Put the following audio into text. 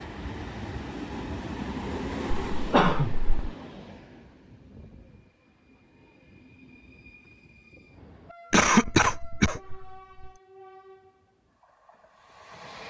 (no speech)